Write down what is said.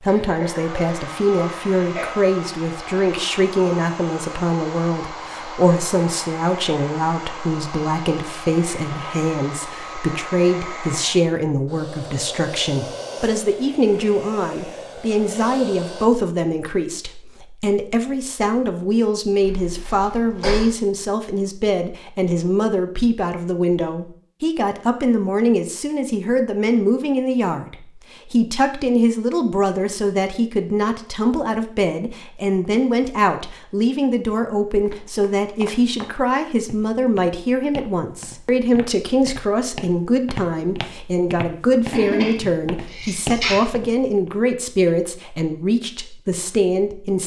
Sometimes they passed a female fury crazed with drink, shrieking anathemas upon the world, or some slouching lout whose blackened face and hands betrayed his share in the work of destruction. But as the evening drew on, the anxiety of both of them increased, and every sound of wheels made his father raise himself in his bed and his mother peep out of the window. He got up in the morning as soon as he heard the men moving in the yard. He tucked in his little brother so that he could not tumble out of bed, and then went out, leaving the door open so that if he should cry, his mother might hear him at once. Carried him to King's Cross in good time, and got a good fare in return. He set off again in great spirits, and reached the stand in